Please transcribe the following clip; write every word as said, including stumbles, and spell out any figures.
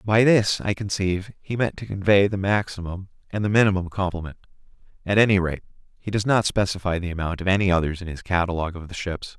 By this, I conceive, he meant to convey the maximum and the minimum complement. At any rate, he does not specify the amount of any others in his catalogue of the ships.